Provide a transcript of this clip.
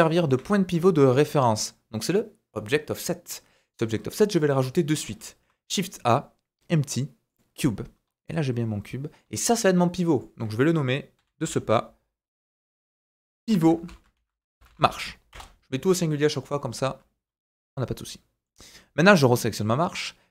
servir de point de pivot de référence. Donc c'est le object offset. Cet object offset, je vais le rajouter de suite. Shift A, empty, cube. Et là, j'ai bien mon cube. Et ça va être mon pivot. Donc je vais le nommer de ce pas pivot marche. Je mets tout au singulier à chaque fois, comme ça, on n'a pas de souci. Maintenant, je resélectionne ma marche.